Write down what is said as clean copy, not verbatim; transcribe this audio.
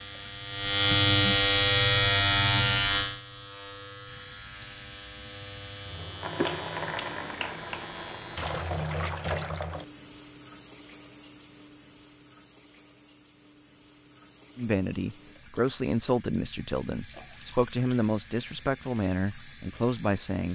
Vanity grossly insulted Mr. Tilden, spoke to him in the most disrespectful manner, and closed by saying